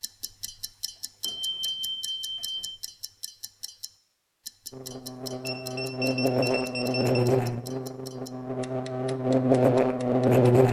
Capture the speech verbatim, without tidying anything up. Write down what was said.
(no speech)